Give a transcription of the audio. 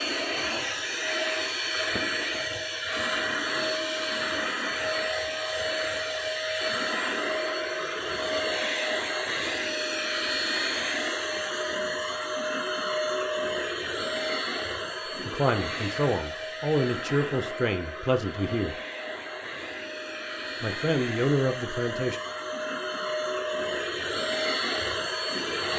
Climate, and so on, all in a cheerful strain, pleasant to hear. My friend, the owner of the plantation,